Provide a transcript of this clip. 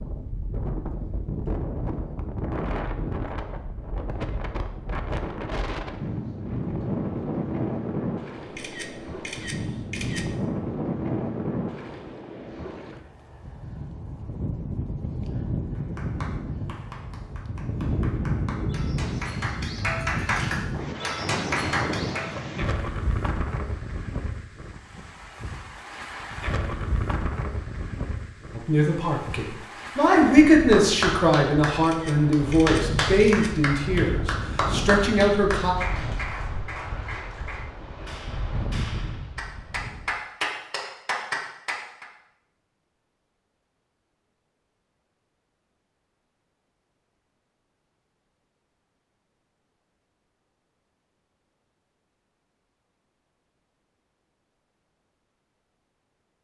Near the park. Okay. My wickedness, she cried in a heartrending voice, bathed in tears, stretching out her